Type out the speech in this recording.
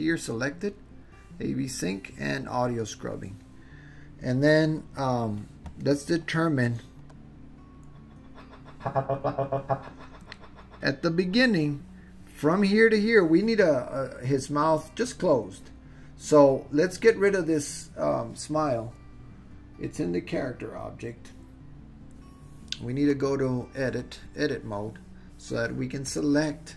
here selected, AV sync and audio scrubbing. And then let's determine at the beginning, from here to here, we need his mouth just closed. So let's get rid of this smile. It's in the character object. We need to go to edit mode so that we can select